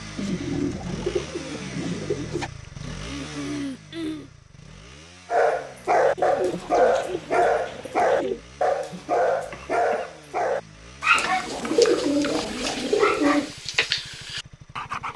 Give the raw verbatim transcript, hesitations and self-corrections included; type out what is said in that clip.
(no speech)